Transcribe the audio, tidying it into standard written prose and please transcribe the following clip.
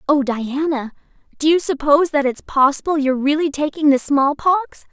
Oh, Diana, do you suppose that it's possible you're really taking the smallpox?